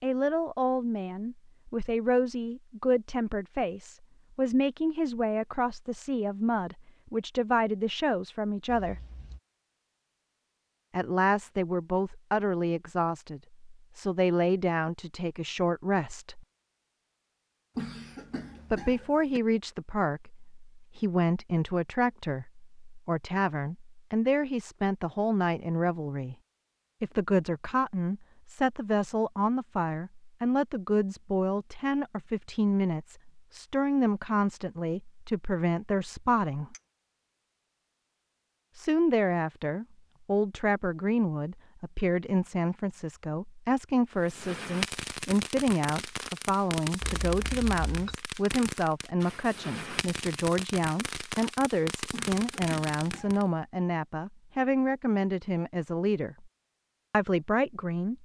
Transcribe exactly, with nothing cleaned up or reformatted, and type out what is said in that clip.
A little old man, with a rosy, good-tempered face, was making his way across the sea of mud which divided the shows from each other. At last they were both utterly exhausted, so they lay down to take a short rest. But before he reached the park, he went into a traktor, or tavern, and there he spent the whole night in revelry. If the goods are cotton, set the vessel on the fire and let the goods boil ten or fifteen minutes, stirring them constantly to prevent their spotting. Soon thereafter, old Trapper Greenwood appeared in San Francisco, asking for assistance in fitting out a following to go to the mountains with himself and McCutcheon, Mister George Yount, and others in and around Sonoma and Napa, having recommended him as a leader. Lively Bright Green,